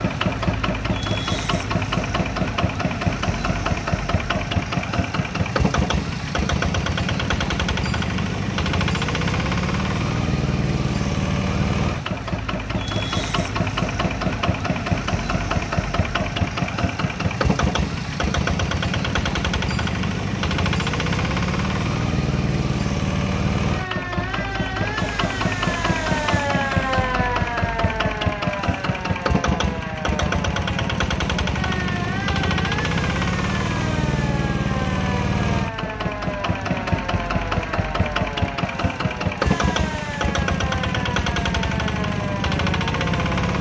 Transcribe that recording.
(no speech)